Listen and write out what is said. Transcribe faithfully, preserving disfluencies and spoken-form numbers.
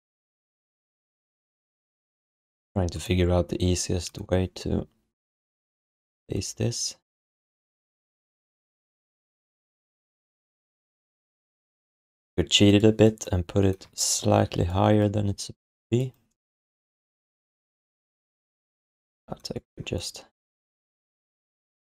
Trying to figure out the easiest way to place this. Could cheat it a bit and put it slightly higher than it's supposed to be. But I could just